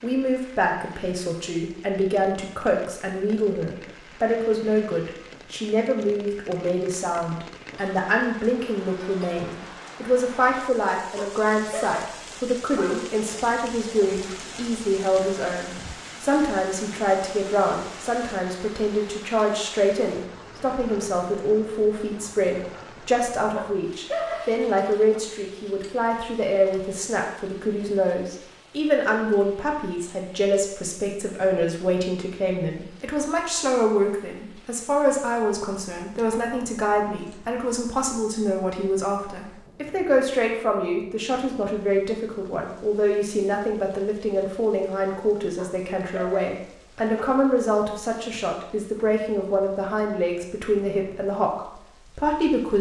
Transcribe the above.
We moved back a pace or two and began to coax and wheedle her, but it was no good. She never moved or made a sound, and the unblinking look remained. It was a fight for life and a grand sight, for the kudu, in spite of his wound, easily held his own. Sometimes he tried to get round, sometimes pretended to charge straight in, stopping himself with all 4 feet spread, just out of reach. Then, like a red streak, he would fly through the air with a snap for the kudu's nose. Even unborn puppies had jealous prospective owners waiting to claim them. It was much slower work then. As far as I was concerned, there was nothing to guide me, and it was impossible to know what he was after. If they go straight from you, the shot is not a very difficult one, although you see nothing but the lifting and falling hindquarters as they canter away. And a common result of such a shot is the breaking of one of the hind legs between the hip and the hock, partly because